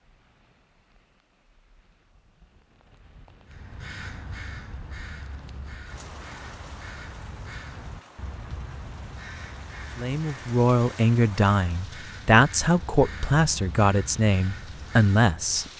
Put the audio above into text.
Flame of royal anger dying. That's how court plaster got its name. Unless